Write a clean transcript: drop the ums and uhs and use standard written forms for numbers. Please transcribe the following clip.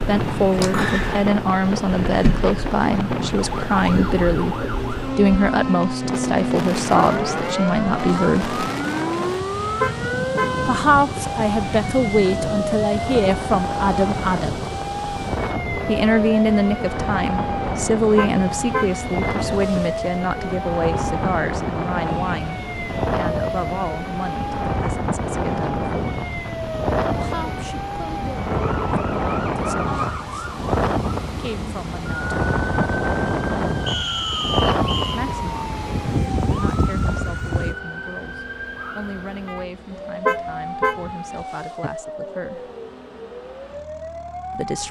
bent forward with her head and arms on the bed close by. She was crying bitterly, doing her utmost to stifle her sobs that she might not be heard. Perhaps I had better wait until I hear from Adam. He intervened in the nick of time, civilly and obsequiously persuading Mitya not to give away cigars and Rhine wine, and above all, money to the peasants as he had done before. Perhaps she came from another. Maximov did not tear himself away from the girls, only running away from time to time to pour himself out a glass of liqueur. The